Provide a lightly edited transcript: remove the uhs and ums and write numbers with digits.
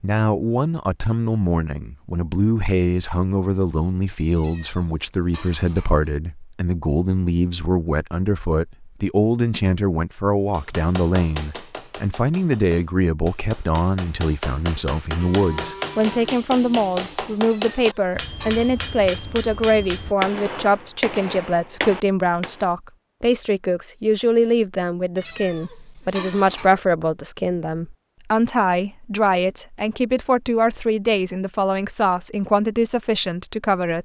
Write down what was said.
Now, one autumnal morning, when a blue haze hung over the lonely fields from which the reapers had departed, and the golden leaves were wet underfoot, the old enchanter went for a walk down the lane, and finding the day agreeable, kept on until he found himself in the woods. When taken from the mold, remove the paper, and in its place put a gravy formed with chopped chicken giblets cooked in brown stock. Pastry cooks usually leave them with the skin, but it is much preferable to skin them. Untie, dry it, and keep it for 2 or 3 days in the following sauce in quantity sufficient to cover it.